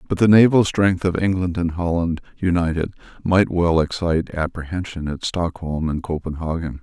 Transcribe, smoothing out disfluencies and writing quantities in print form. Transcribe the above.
But the naval strength of England and Holland united might well excite apprehension at Stockholm and Copenhagen.